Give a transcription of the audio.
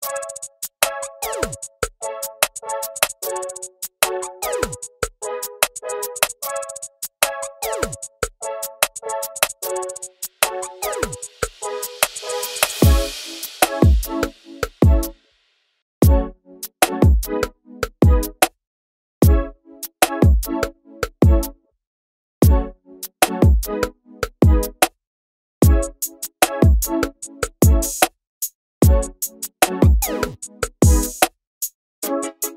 (no speech)